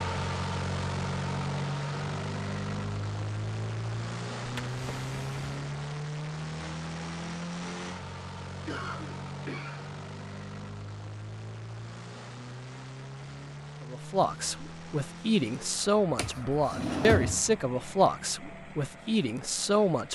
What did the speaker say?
Flux with eating so much blood. Very sick of a flux with eating so much